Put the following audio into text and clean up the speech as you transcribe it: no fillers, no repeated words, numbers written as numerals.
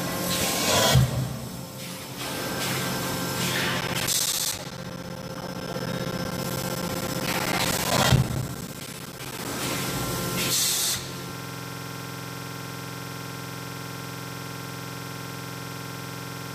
(no speech)